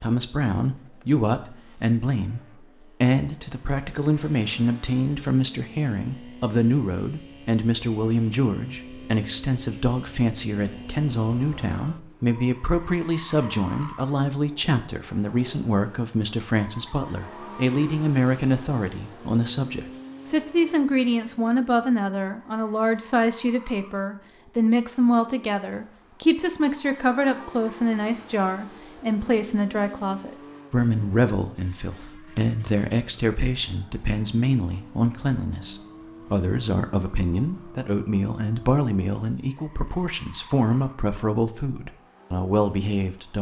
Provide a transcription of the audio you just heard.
Thomas Brown, Youatt, and Blaine, and to the practical information obtained from Mr. Herring, of the New Road, and Mr. William George, an extensive dog fancier at Kensal New Town, may be appropriately subjoined a lively chapter from the recent work of Mr. Francis Butler, a leading American authority on the subject. Sift these ingredients one above another on a large-sized sheet of paper, then mix them well together. Keep this mixture covered up close in a nice jar and place in a dry closet. Vermin revel in filth, and their extirpation depends mainly on cleanliness. Others are of opinion that oatmeal and barley meal in equal proportions form a preferable food. A well-behaved dog